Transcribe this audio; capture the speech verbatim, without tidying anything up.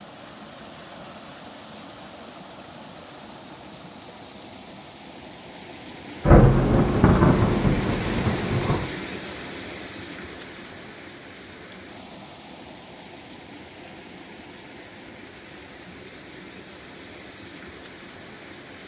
(no speech)